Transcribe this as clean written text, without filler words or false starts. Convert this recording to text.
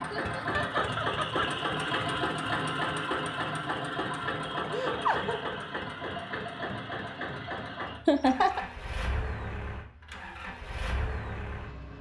(no speech)